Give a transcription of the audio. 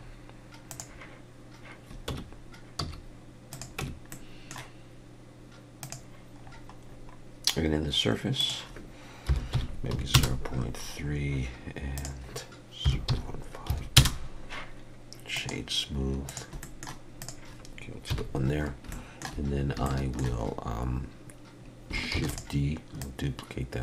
And in the surface, maybe 0.3 and 0.5. Shade smooth. Okay, let's put one there. And then I will Shift D, duplicate that.